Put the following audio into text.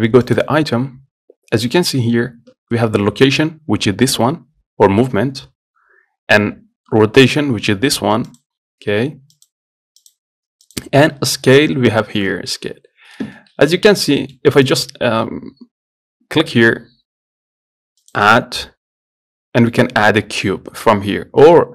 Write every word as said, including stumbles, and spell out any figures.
We go to the item. As you can see here, we have the location, which is this one, or movement, and rotation, which is this one, okay, and a scale we have here, scale. As you can see, if I just um, click here, add, and we can add a cube from here, or